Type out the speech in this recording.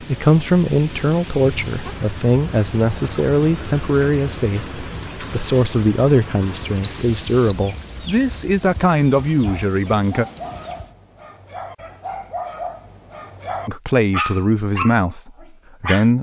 It comes from internal torture, a thing as necessarily temporary as faith. The source of the other kind of strength is durable. This is a kind of usury, Banker. Clave to the roof of his mouth. Then